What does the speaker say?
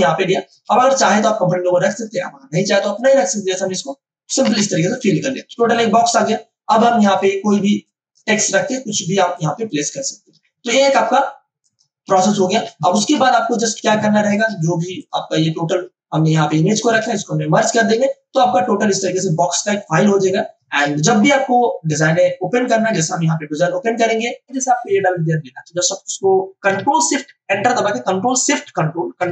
यहाँ पे दिया। अब अगर चाहे तो आप कंफर्ट लोगो रख सकते हैं, नहीं चाहे तो आप नहीं रख सकते। जैसे हम इसको सिंपल इस तरीके से फिल कर लिया, टोटल एक बॉक्स आ गया। अब हम यहाँ पे कोई भी टेक्स्ट रख के कुछ भी आप यहाँ पे प्लेस कर सकते हैं। तो ये एक आपका प्रोसेस हो गया। अब उसके बाद आपको जस्ट क्या करना रहेगा, जो भी आपका ये टोटल हमने यहाँ पे इमेज को रखा है इसको हमने मर्ज कर देंगे, तो आपका टोटल इस तरीके से बॉक्स का एक फाइल हो जाएगा। एंड जब भी आपको डिजाइन ओपन करना है, जैसे हम यहाँ पे डिजाइन ओपन करेंगे, जैसे आपको ये डबल देना, तो जस्ट उसको कंट्रोल शिफ्ट एंटर दबा के कंट्रोल शिफ्ट कंट्रोल